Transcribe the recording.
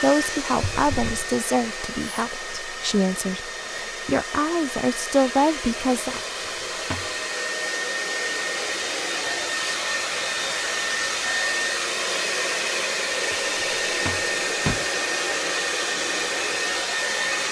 Those who help others deserve to be helped, she answered. Your eyes are still red because